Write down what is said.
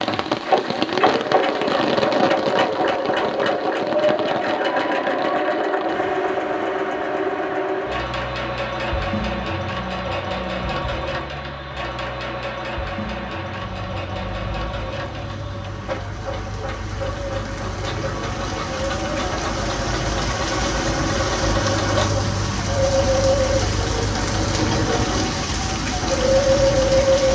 (no speech)